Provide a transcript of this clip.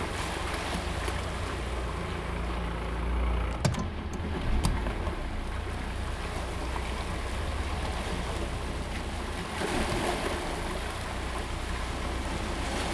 (no speech)